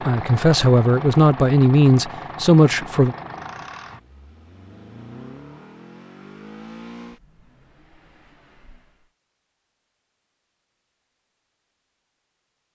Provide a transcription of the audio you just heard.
I confess, however, it was not by any means so much for